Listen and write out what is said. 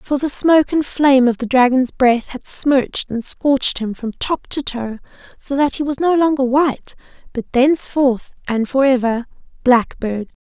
for the smoke and flame of the dragon's breath had smirched and scorched him from top to toe, so that he was no longer white, but thenceforth and forever Blackbird.